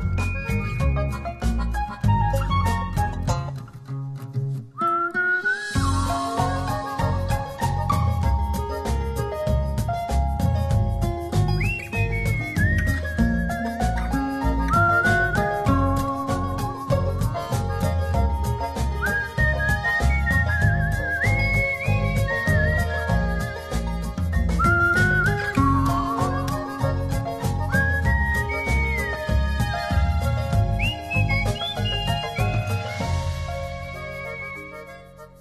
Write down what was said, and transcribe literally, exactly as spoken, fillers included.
(no speech)